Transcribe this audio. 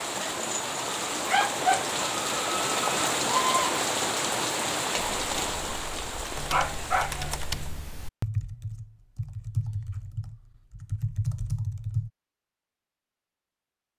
(no speech)